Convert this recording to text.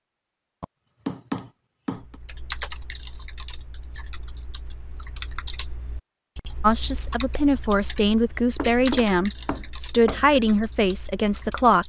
Cautious of a pinafore stained with gooseberry jam, stood hiding her face against the clock.